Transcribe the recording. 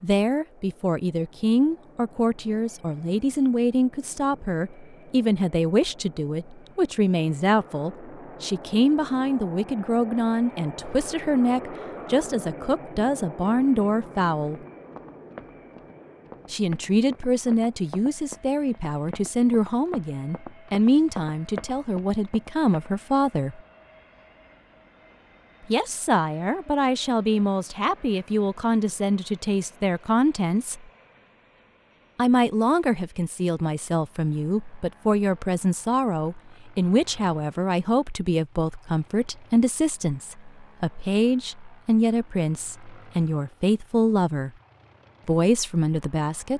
There, before either king or courtiers or ladies-in-waiting could stop her, even had they wished to do it, which remains doubtful, she came behind the wicked Grognon and twisted her neck just as a cook does a barn door fowl. She entreated Percinet to use his fairy power to send her home again, and meantime to tell her what had become of her father. "Yes, sire, but I shall be most happy if you will condescend to taste their contents. I might longer have concealed myself from you, but for your present sorrow, in which, however, I hope to be of both comfort and assistance, a page and yet a prince, and your faithful lover." Voice from under the basket.